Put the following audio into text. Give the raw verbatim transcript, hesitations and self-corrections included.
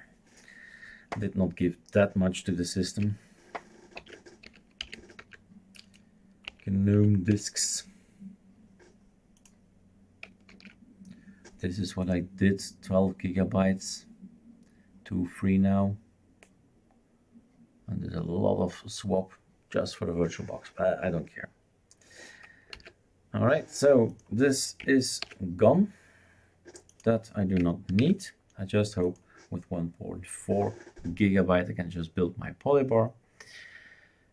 Did not give that much to the system. GNOME disks. This is what I did, twelve gigabytes to free now. And there's a lot of swap just for the VirtualBox, but I don't care. All right, so this is gone. That I do not need. I just hope with one point four gigabyte I can just build my Polybar.